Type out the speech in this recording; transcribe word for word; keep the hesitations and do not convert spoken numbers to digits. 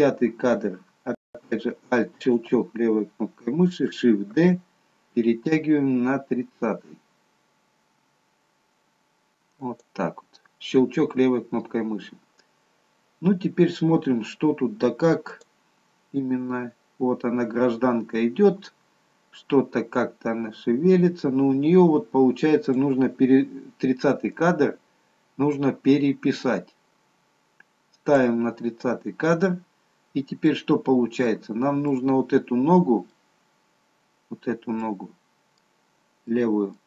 Пятый кадр. Опять же Alt, щелчок левой кнопкой мыши, Shift D. Перетягиваем на тридцатый. Вот так вот. Щелчок левой кнопкой мыши. Ну, теперь смотрим, что тут да как. Именно вот она, гражданка, идет. Что-то как-то она шевелится. Но у нее вот получается нужно пере... тридцатый кадр нужно переписать. Ставим на тридцатый кадр. И теперь что получается? Нам нужно вот эту ногу, вот эту ногу, левую,